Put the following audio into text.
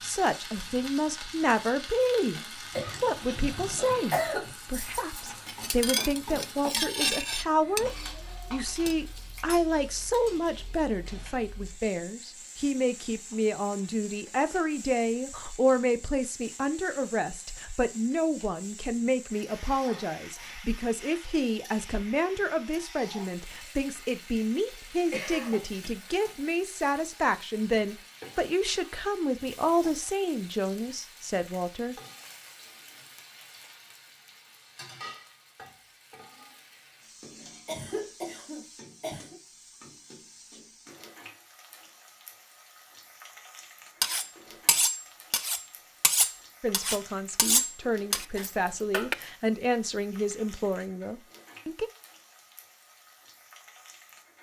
Such a thing must never be. What would people say? Perhaps they would think that Walter is a coward. You see, I like so much better to fight with bears. He may keep me on duty every day or may place me under arrest, but no one can make me apologize, because if he, as commander of this regiment, thinks it beneath his dignity to give me satisfaction, then— But you should come with me all the same, Jonas, said Walter. Prince Bolkonsky, turning to Prince Vasily and answering his imploring look.